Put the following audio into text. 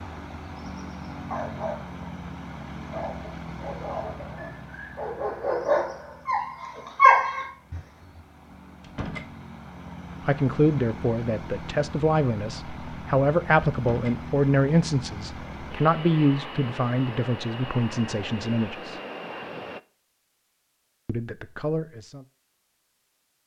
I conclude, therefore, that the test of liveliness, however applicable in ordinary instances, cannot be used to define the differences between sensations and images. That the color is something